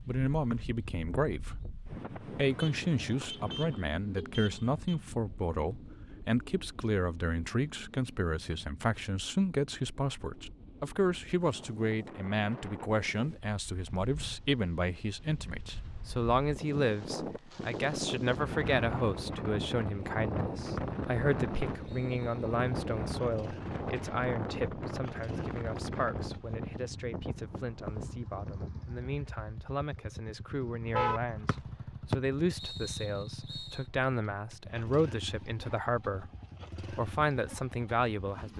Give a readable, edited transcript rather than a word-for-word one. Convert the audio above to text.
but in a moment he became grave. A conscientious, upright man that cares nothing for Bodo and keeps clear of their intrigues, conspiracies and factions soon gets his passport. Of course, he was too great a man to be questioned as to his motives even by his intimates. So long as he lives, a guest should never forget a host who has shown him kindness. I heard the pick ringing on the limestone soil, its iron tip sometimes giving off sparks when it hit a stray piece of flint on the sea bottom. In the meantime, Telemachus and his crew were nearing land, so they loosed the sails, took down the mast, and rowed the ship into the harbor, or find that something valuable has been